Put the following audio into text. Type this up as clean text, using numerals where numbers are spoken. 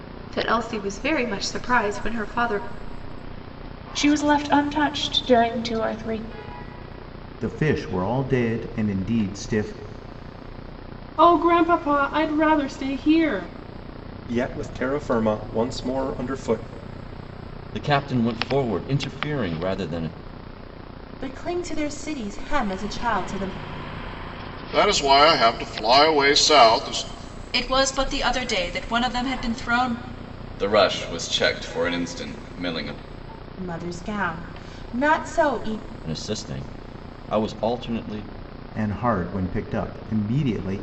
that Elsie was very much surprised when her father... She was left untouched during 2 or 3. The fish were all dead and indeed stiff. Oh, Grandpapa, I'd rather stay here. Yet with terra firma once more underfoot, the captain went forward, interfering rather than... But cling to their cities, Hem as a child to them. That is why I have to fly away south. It was but the other day that one of them had been thrown... The rush was checked for an instant, Millingham. Mother's gown. Not so, and assisting. I was alternately... and hard when picked up, immediately